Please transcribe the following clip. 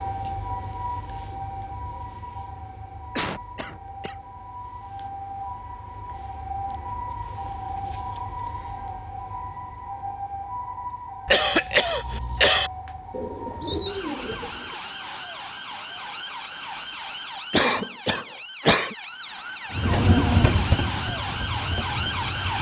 (no speech)